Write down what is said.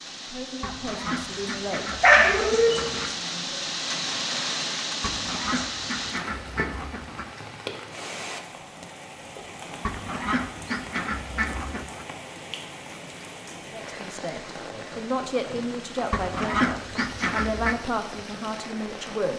Taking up patience to leave me alone. Had not yet been rooted up by grown-up, and they ran apart through the heart of the miniature wood.